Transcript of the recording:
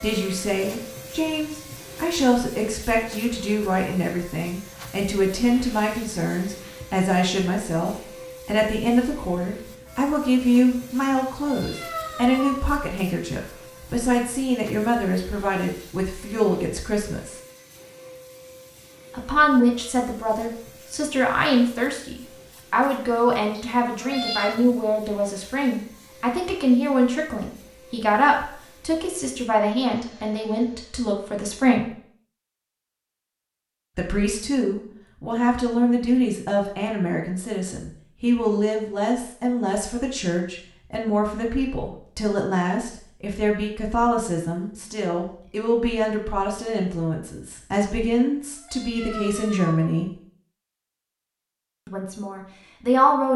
Did you say, James, I shall expect you to do right in everything, and to attend to my concerns, as I should myself, and at the end of the quarter, I will give you my old clothes, and a new pocket handkerchief, besides seeing that your mother is provided with fuel against Christmas. Upon which said the brother, Sister, I am thirsty. I would go and have a drink if I knew where there was a spring. I think I can hear one trickling. He got up, took his sister by the hand, and they went to look for the spring. The priest, too, will have to learn the duties of an American citizen. He will live less and less for the church and more for the people, till at last, if there be Catholicism still, it will be under Protestant influences, as begins to be the case in Germany. Once more, they all rode